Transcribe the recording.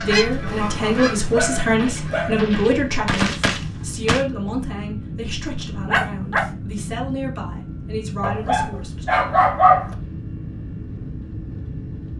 There, in a tangle of his horse's harness and of embroidered trappings, Sieur Le Montagne lay stretched upon the ground, with his saddle nearby, and his riderless horse was